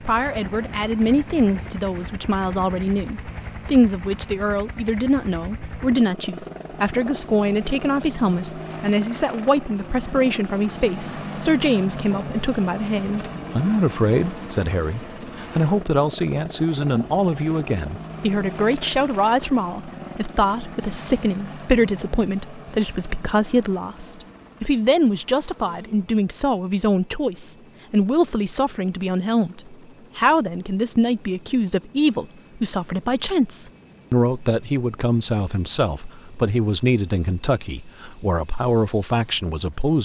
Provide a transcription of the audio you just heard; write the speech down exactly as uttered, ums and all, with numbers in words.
Prior Edward added many things to those which Myles already knew, things of which the Earl either did not know or did not choose. After Gascoyne had taken off his helmet, and as he sat wiping the perspiration from his face, Sir James came up and took him by the hand. "I'm not afraid," said Harry, "and I hope that I'll see Aunt Susan and all of you again." He heard a great shout arise from all, and thought, with a sickening, bitter disappointment, that it was because he had lost. If he then was justified in doing so of his own choice, and wilfully suffering to be unhelmed, how then can this knight be accused of evil who suffered it by chance? He wrote that he would come south himself, but he was needed in Kentucky, where a powerful faction was opposed